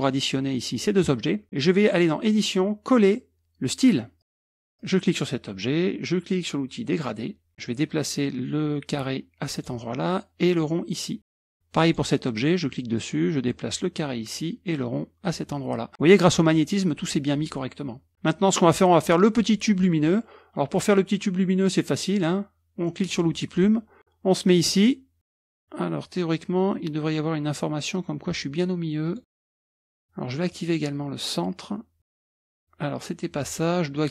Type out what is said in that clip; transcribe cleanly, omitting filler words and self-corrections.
pour additionner ici ces deux objets, et je vais aller dans Édition, Coller, le style. Je clique sur cet objet, je clique sur l'outil Dégrader, je vais déplacer le carré à cet endroit-là et le rond ici. Pareil pour cet objet, je clique dessus, je déplace le carré ici et le rond à cet endroit-là. Vous voyez, grâce au magnétisme, tout s'est bien mis correctement. Maintenant, ce qu'on va faire le petit tube lumineux. Alors pour faire le petit tube lumineux, c'est facile, hein. On clique sur l'outil plume, on se met ici. Alors théoriquement, il devrait y avoir une information comme quoi je suis bien au milieu. Alors je vais activer également le centre. Alors c'était pas ça, je dois